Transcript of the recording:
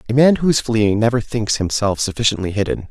A man who's fleeing never thinks himself sufficiently hidden.